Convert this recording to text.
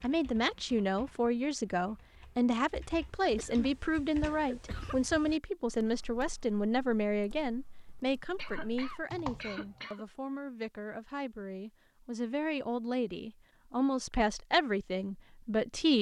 I made the match, 4 years ago, and to have it take place and be proved in the right, when so many people said Mr. Weston would never marry again, may comfort me for anything. The former vicar of Highbury was a very old lady, almost past everything but tea